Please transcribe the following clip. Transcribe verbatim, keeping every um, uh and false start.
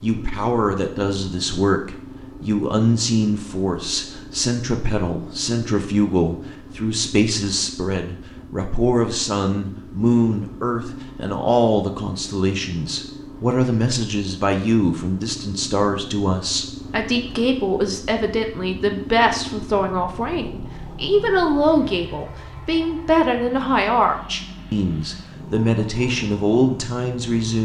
You power that does this work, you unseen force, centripetal, centrifugal, through spaces spread, rapport of sun, moon, earth, and all the constellations. What are the messages by you from distant stars to us? A deep gable is evidently the best for throwing off rain. Even a low gable being better than a high arch. Means the meditation of old times resumed.